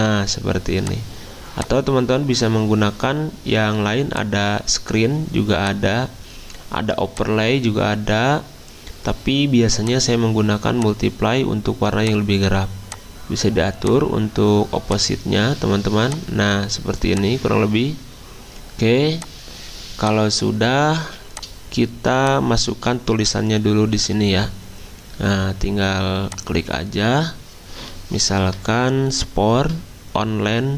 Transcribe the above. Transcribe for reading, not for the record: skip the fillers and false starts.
Nah, seperti ini. Atau teman-teman bisa menggunakan yang lain, ada screen juga ada overlay juga ada. Tapi biasanya saya menggunakan multiply untuk warna yang lebih gelap. Bisa diatur untuk opposite-nya, teman-teman. Nah, seperti ini kurang lebih. Oke. Kalau sudah, kita masukkan tulisannya dulu di sini ya. Nah, tinggal klik aja. Misalkan sport online